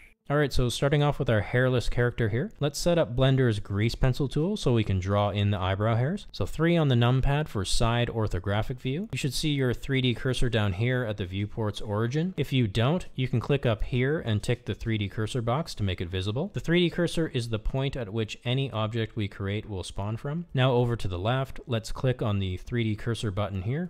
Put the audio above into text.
Alright, so starting off with our hairless character here, let's set up Blender's grease pencil tool so we can draw in the eyebrow hairs. So 3 on the numpad for side orthographic view. You should see your 3D cursor down here at the viewport's origin. If you don't, you can click up here and tick the 3D cursor box to make it visible. The 3D cursor is the point at which any object we create will spawn from. Now over to the left, let's click on the 3D cursor button here